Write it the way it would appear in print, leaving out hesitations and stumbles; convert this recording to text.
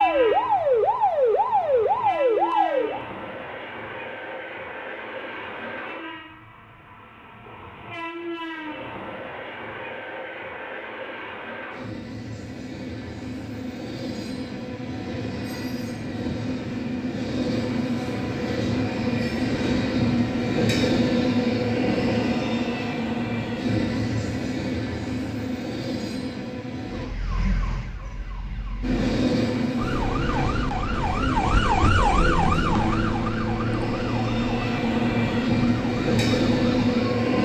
(no speech)